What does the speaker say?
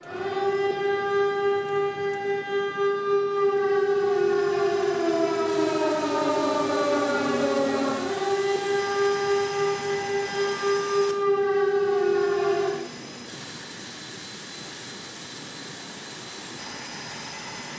(no speech)